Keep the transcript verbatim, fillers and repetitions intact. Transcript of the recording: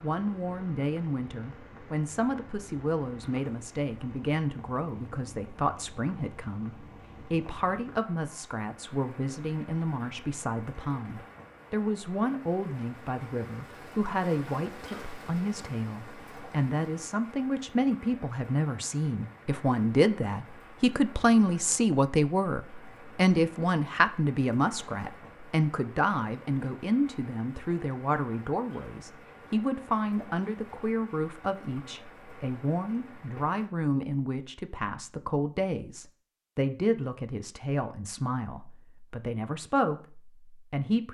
One warm day in winter, when some of the pussy willows made a mistake and began to grow because they thought spring had come, a party of muskrats were visiting in the marsh beside the pond. There was one old mink by the river who had a white tip on his tail, and that is something which many people have never seen. If one did that, he could plainly see what they were, and if one happened to be a muskrat and could dive and go into them through their watery doorways, he would find under the queer roof of each a warm, dry room in which to pass the cold days. They did look at his tail and smile, but they never spoke, and he